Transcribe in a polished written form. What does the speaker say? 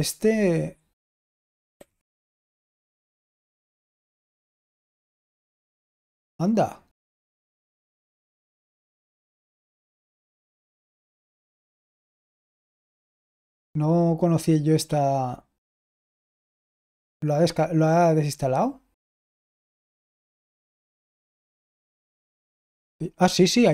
Anda. No conocía yo esta... ¿Lo ha desinstalado? Ah, sí,